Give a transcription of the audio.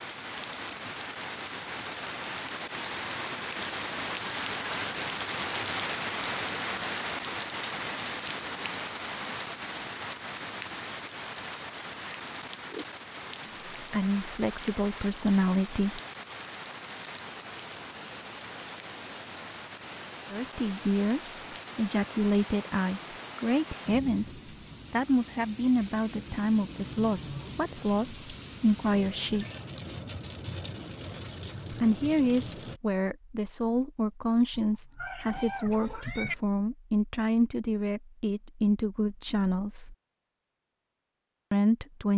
An inflexible personality. 30 years? Ejaculated I. Great heavens! That must have been about the time of the flood. What flood? Inquired she. And here is where the soul or conscience has its work to perform in trying to direct it into good channels. Rent 20